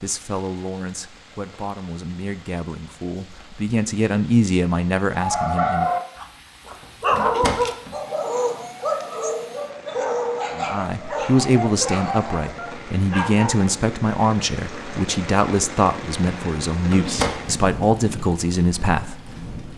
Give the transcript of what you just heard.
His fellow Lawrence, who at bottom was a mere gabbling fool, began to get uneasy at my never asking him any. He was able to stand upright, and he began to inspect my armchair, which he doubtless thought was meant for his own use, despite all difficulties in his path.